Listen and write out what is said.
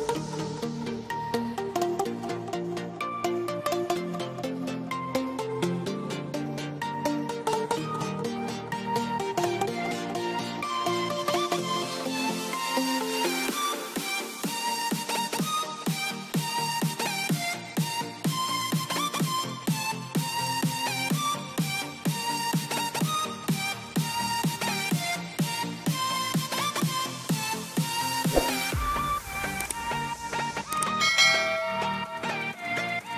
(no speech)